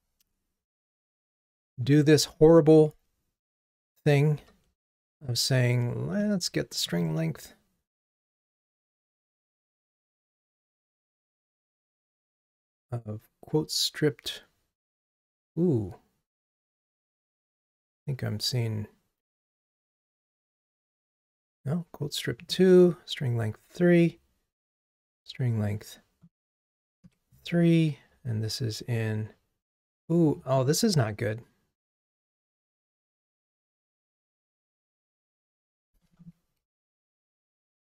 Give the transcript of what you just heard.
do this horrible thing of saying, let's get the string length. Of quote stripped. Ooh. I think I'm seeing, no, quote strip 2, string length 3, string length 3, and this is in, ooh, oh, this is not good.